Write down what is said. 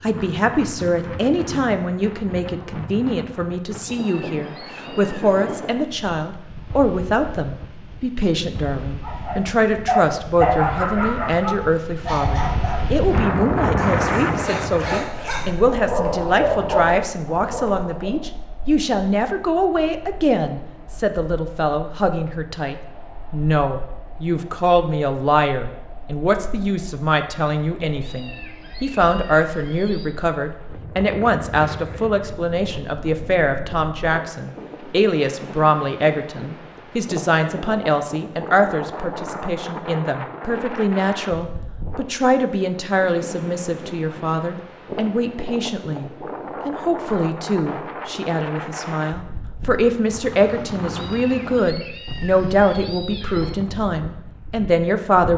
I'd be happy, sir, at any time when you can make it convenient for me to see you here, with Horace and the child, or without them. Be patient, darling, and try to trust both your heavenly and your earthly Father. It will be moonlight next week, said Sophie, and we'll have some delightful drives and walks along the beach. You shall never go away again, said the little fellow, hugging her tight. No, you've called me a liar, and what's the use of my telling you anything? He found Arthur nearly recovered, and at once asked a full explanation of the affair of Tom Jackson, alias Bromley Egerton, his designs upon Elsie, and Arthur's participation in them. Perfectly natural, but try to be entirely submissive to your father, and wait patiently, and hopefully, too, she added with a smile, for if Mr. Egerton is really good, no doubt it will be proved in time, and then your father